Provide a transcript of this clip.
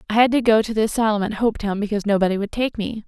I had to go to the asylum at Hopetown because nobody would take me.